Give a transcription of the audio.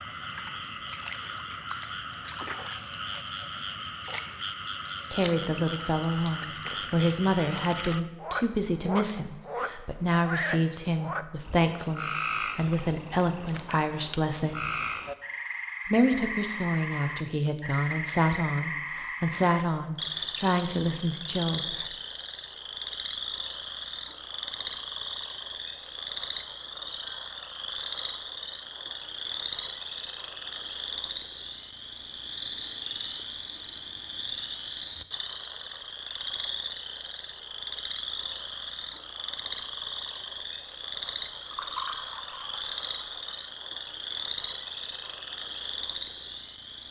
carried the little fellow home, where his mother had been too busy to miss him, but now received him with thankfulness and with an eloquent Irish blessing. Mary took her sewing after he had gone, and sat on, trying to listen to Joe.